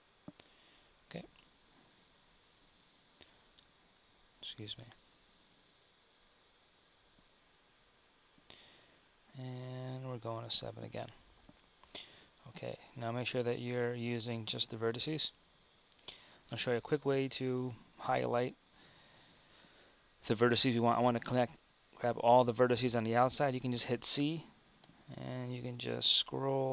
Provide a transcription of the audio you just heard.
Okay. Excuse me. And we're going to 7 again. Okay, now make sure that you're using just the vertices. I'll show you a quick way to highlight the vertices you want. I want to grab all the vertices on the outside. You can just hit C and you can just scroll